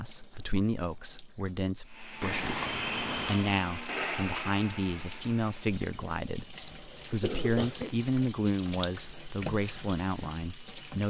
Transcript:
Between the oaks were dense bushes, and now from behind these a female figure glided, whose appearance even in the gloom was, though graceful in outline, no